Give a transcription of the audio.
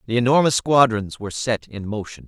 The enormous squadrons were set in motion.